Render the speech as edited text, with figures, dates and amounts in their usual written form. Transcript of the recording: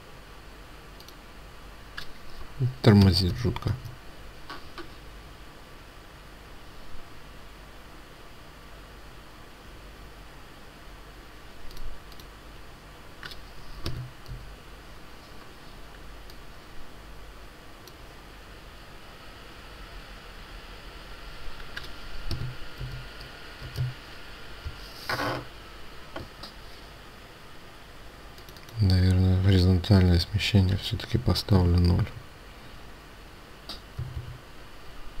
Тормозит жутко. Наверное, горизонтальное смещение все-таки поставлю 0.